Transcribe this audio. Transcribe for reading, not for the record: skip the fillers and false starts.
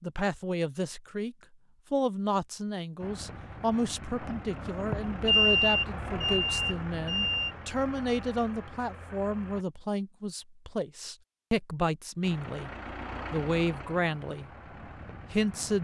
The pathway of this creek, full of knots and angles, almost perpendicular and better adapted for goats than men, terminated on the platform where the plank was placed. Kick bites meanly, the wave grandly. Hence